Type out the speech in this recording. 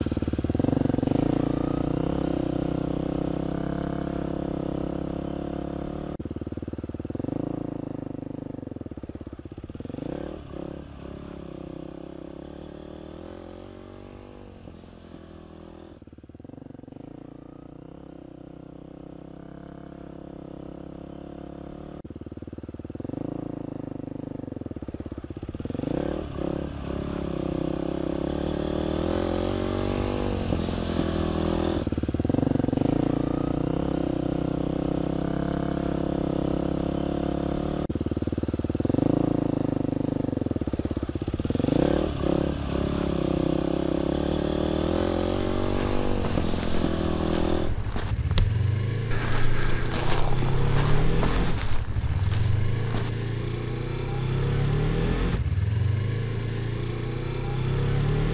(no speech)